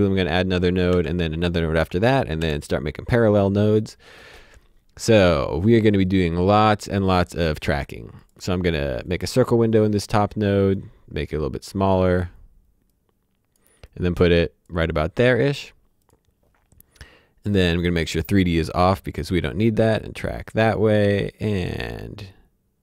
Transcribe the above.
I'm going to add another node and then another node after that, and then start making parallel nodes. So we are going to be doing lots and lots of tracking. So I'm going to make a circle window in this top node, make it a little bit smaller, and then put it right about there-ish. And then I'm going to make sure 3D is off because we don't need that, and track that way, and